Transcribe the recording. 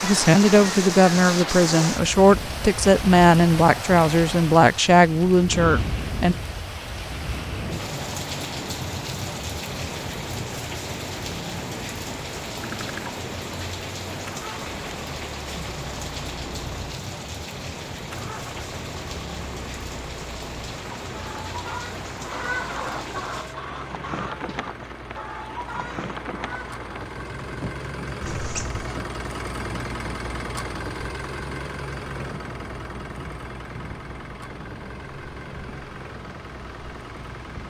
He was handed over to the governor of the prison, a short, thick-set man in black trousers and black shag woolen shirt, and